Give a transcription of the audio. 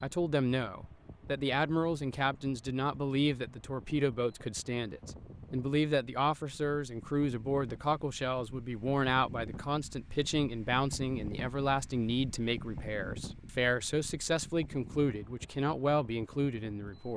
I told them no, that the admirals and captains did not believe that the torpedo boats could stand it, and believed that the officers and crews aboard the cockleshells would be worn out by the constant pitching and bouncing and the everlasting need to make repairs. Affair so successfully concluded, which cannot well be included in the report.